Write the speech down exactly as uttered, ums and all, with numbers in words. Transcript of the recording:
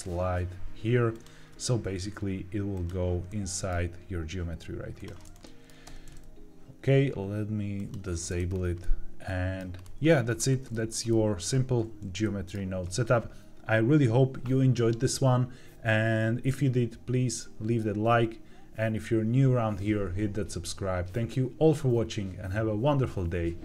slide here. So basically it will go inside your geometry right here. Okay, let me disable it. And yeah, that's it. That's your simple geometry node setup. I really hope you enjoyed this one, and if you did, please leave that like, and if you're new around here, hit that subscribe. Thank you all for watching and have a wonderful day.